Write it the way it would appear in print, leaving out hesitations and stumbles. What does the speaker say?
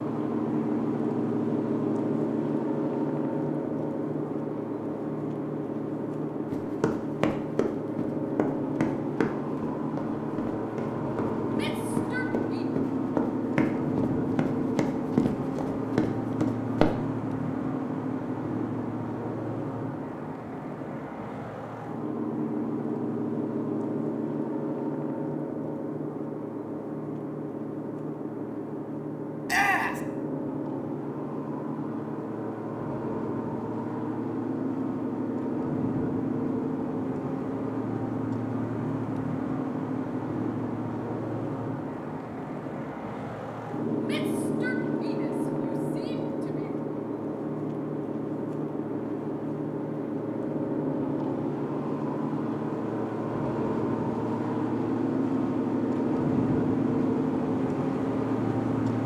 (no speech)